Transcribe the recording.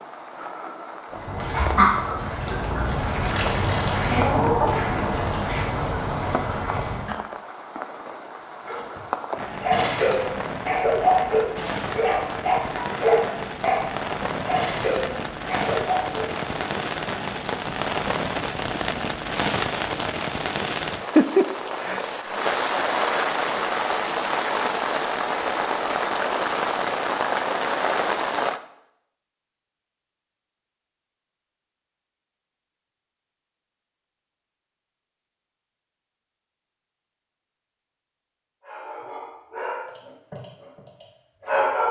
(no speech)